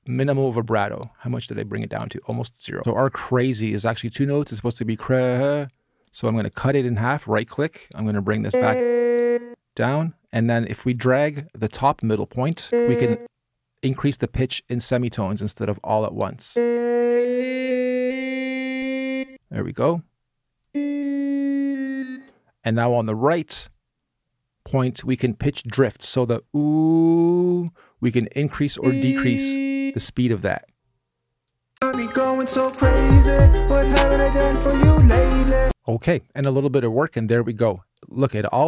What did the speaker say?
minimal vibrato. How much did I bring it down to? Almost 0. So our crazy is actually 2 notes. It's supposed to be cra. So I'm going to cut it in half, right click. I'm going to bring this back down. And then if we drag the top middle point, we can increase the pitch in semitones instead of all at once. There we go. And now on the right point, we can pitch drift. So the ooh, we can increase or decrease the speed of that. Me going so crazy. What haven't I done for you lately? Okay, and a little bit of work, and there we go. Look, it all